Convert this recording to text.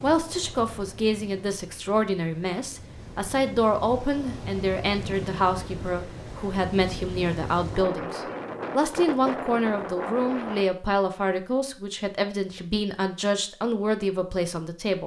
While Stushkov was gazing at this extraordinary mess, a side door opened and there entered the housekeeper who had met him near the outbuildings. Lastly, in one corner of the room lay a pile of articles which had evidently been adjudged unworthy of a place on the table.